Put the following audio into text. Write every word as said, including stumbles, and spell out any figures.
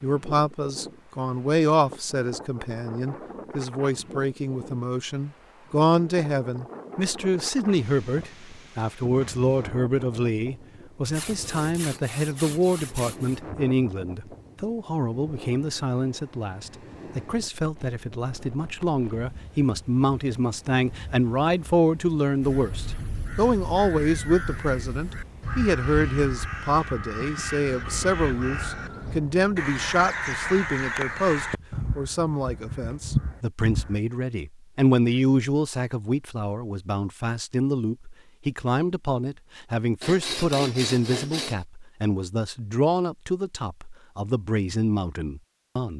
"Your papa's gone way off," said his companion, his voice breaking with emotion. "Gone to heaven." Mister Sidney Herbert, afterwards Lord Herbert of Lea, was at this time at the head of the War Department in England. So horrible became the silence at last that Chris felt that if it lasted much longer he must mount his Mustang and ride forward to learn the worst. Going always with the president, he had heard his Papa Day say of several youths condemned to be shot for sleeping at their post or some like offense. The prince made ready, and when the usual sack of wheat flour was bound fast in the loop, he climbed upon it, having first put on his invisible cap, and was thus drawn up to the top of the brazen mountain. On.